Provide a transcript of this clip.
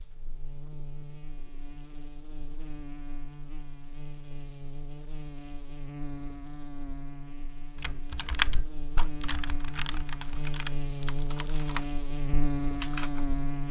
(no speech)